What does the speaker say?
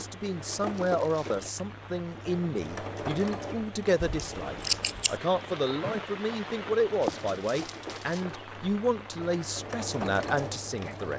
must have been somewhere or other something in me you didn't altogether dislike. I can't for the life of me think what it was, by the way, and you want to lay stress on that and to sing for the rest.